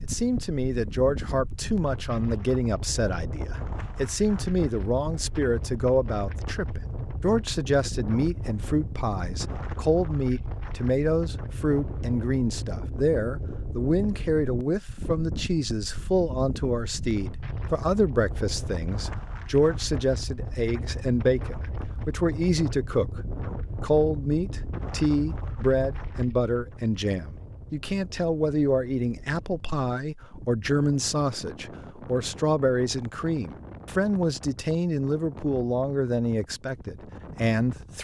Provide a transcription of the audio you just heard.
It seemed to me that George harped too much on the getting upset idea. It seemed to me the wrong spirit to go about the trip in. George suggested meat and fruit pies, cold meat, tomatoes, fruit, and green stuff. There, the wind carried a whiff from the cheeses full onto our steed. For other breakfast things, George suggested eggs and bacon, which were easy to cook, cold meat, tea, bread, and butter, and jam. You can't tell whether you are eating apple pie or German sausage or strawberries and cream. Friend was detained in Liverpool longer than he expected, and